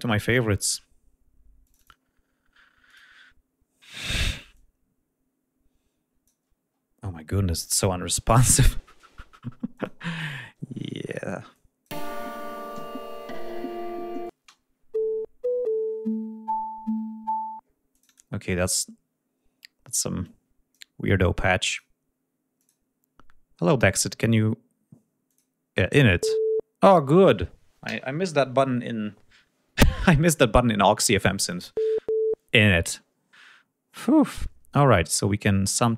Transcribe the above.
to my favorites. Oh my goodness, it's so unresponsive. Yeah. Okay, that's some weirdo patch. Hello, Dexit. Can you... Yeah, in it. Oh, good. I missed that button in... I missed that button in OxyFM synth. In it. Phew. All right, so we can